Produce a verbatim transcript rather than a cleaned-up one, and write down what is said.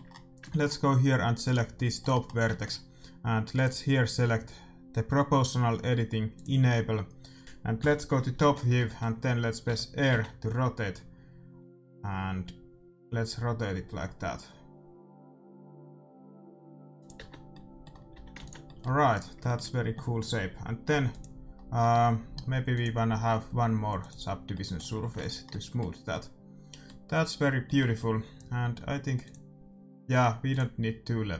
let's go here and select this top vertex, and let's here select the proportional editing enable, and let's go to top view and then let's press R to rotate, and let's rotate it like that. Alright, that's very cool shape. And then um, maybe we wanna have one more subdivision surface to smooth that. That's very beautiful, and I think, yeah, we don't need two le